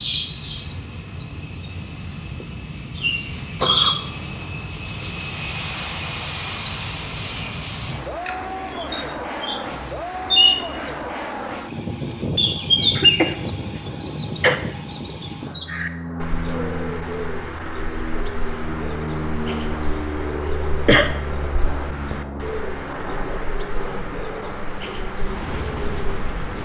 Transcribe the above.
(no speech)